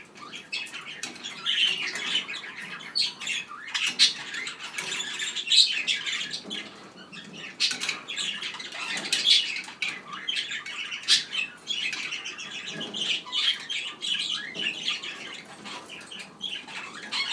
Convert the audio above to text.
(no speech)